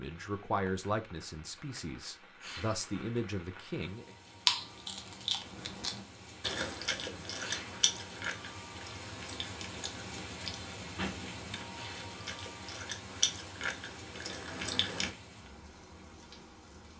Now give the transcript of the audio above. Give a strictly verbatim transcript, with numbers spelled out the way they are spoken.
image requires likeness in species. Thus, the image of the king